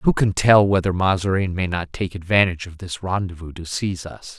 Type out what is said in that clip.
Who can tell whether Mazarin may not take advantage of this rendezvous to seize us?